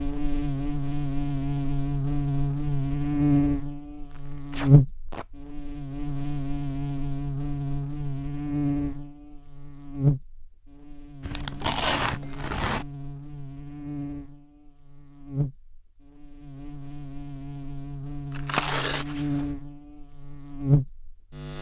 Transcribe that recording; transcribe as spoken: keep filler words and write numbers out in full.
(no speech)